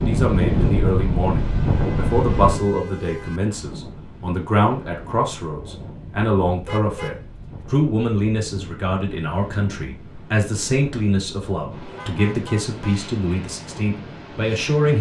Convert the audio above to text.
These are made in the early morning, before the bustle of the day commences, on the ground at crossroads and along thoroughfare. True womanliness is regarded in our country as the saintliness of love, to give the kiss of peace to Louis XVI by assuring